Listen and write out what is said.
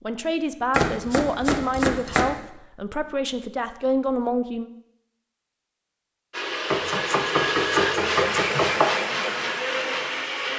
When trade is bad, there's more undermining of health and preparation for death going on among humans.